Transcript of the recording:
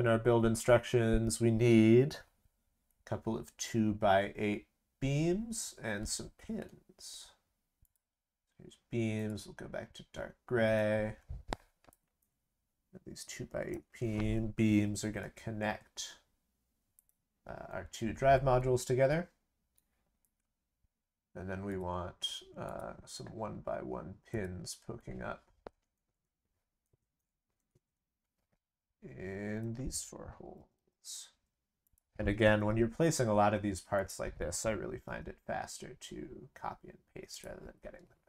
In our build instructions, we need a couple of 2x8 beams and some pins. Here's beams. We'll go back to dark gray. These 2x8 beams are going to connect our two drive modules together. And then we want some 1x1 pins poking up in these 4 holes. And again, when you're placing a lot of these parts like this, I really find it faster to copy and paste rather than getting them